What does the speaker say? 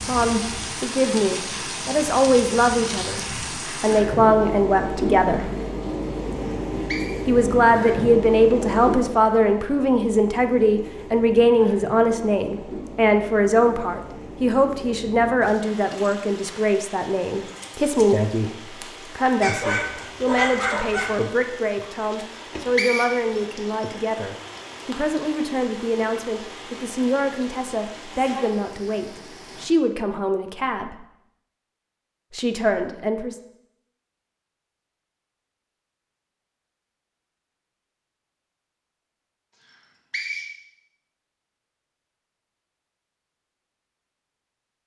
Mom, forgive me. Let us always love each other. And they clung and wept together. He was glad that he had been able to help his father in proving his integrity and regaining his honest name. And for his own part, he hoped he should never undo that work and disgrace that name. Kiss me, Jackie. Come, Bessie. You'll manage to pay for a brick grave, Tom, so as your mother and me can lie together. He presently returned with the announcement that the Signora Contessa begged them not to wait. She would come home in a cab. She turned and